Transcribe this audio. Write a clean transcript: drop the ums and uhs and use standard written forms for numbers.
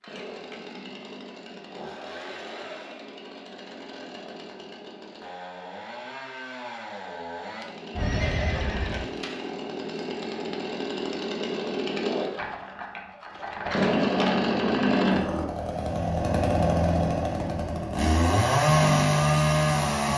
(no speech)